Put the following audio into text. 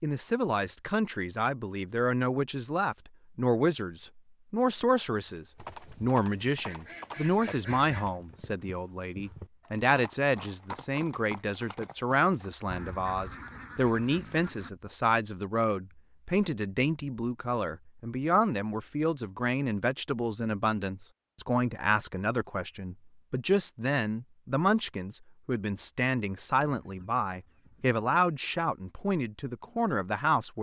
In the civilized countries, I believe there are no witches left, nor wizards, nor sorceresses, nor magicians. The North is my home, said the old lady, and at its edge is the same great desert that surrounds this land of Oz. There were neat fences at the sides of the road, painted a dainty blue color, and beyond them were fields of grain and vegetables in abundance. I was going to ask another question, but just then the Munchkins, who had been standing silently by, gave a loud shout and pointed to the corner of the house where